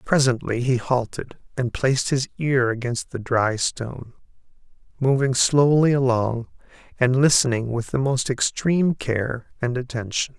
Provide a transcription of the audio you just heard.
Presently he halted and placed his ear against the dry stone, moving slowly along and listening with the most extreme care and attention.